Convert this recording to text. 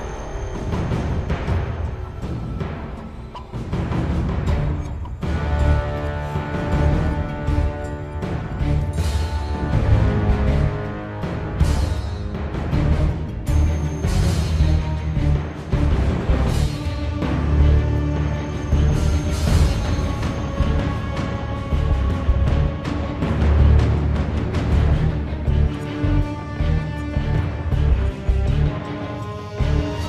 (no speech)